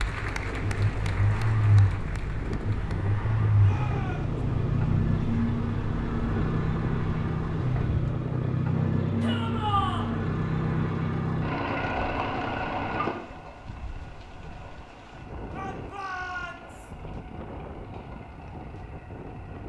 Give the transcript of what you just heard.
(no speech)